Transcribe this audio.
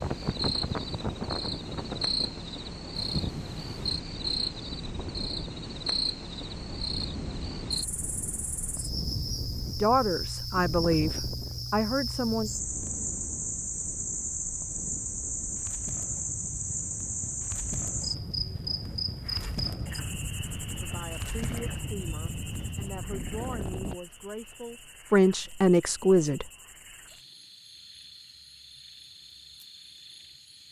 Daughters, I believe. I heard someone... by a previous steamer, and that her drawing was graceful, French, and exquisite.